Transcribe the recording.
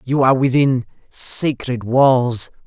You are within sacred walls.